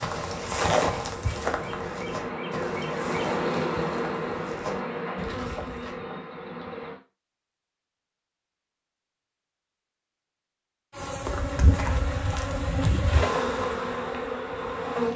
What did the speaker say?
(no speech)